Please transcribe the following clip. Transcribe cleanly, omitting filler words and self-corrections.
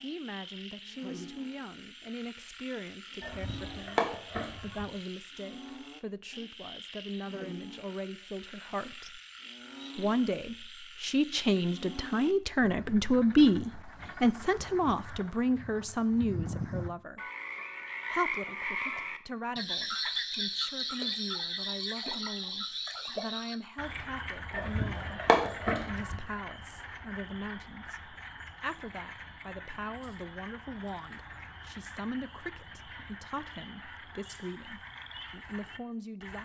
Can you imagine that she was too young and inexperienced to care for him? But that was a mistake, for the truth was that another image already filled her heart. One day she changed a tiny turnip into a bee and sent him off to bring her some news of her lover. "Hop, little cricket, to Ratibor, and chirp in his ear that I love him only, but that I am held captive by the Gnome in his palace under the mountains." After that, by the power of the wonderful wand, she summoned a cricket and taught him this greeting in the forms you desire.